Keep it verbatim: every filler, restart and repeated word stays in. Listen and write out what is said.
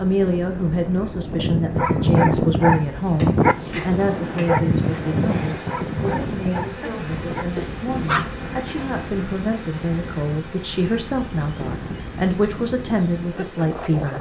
Amelia, who had no suspicion that Missus James was really at home, and as the phrase is, was determined, would have made a full visit the next morning, had she not been prevented by the cold which she herself now got, and which was attended with a slight fever.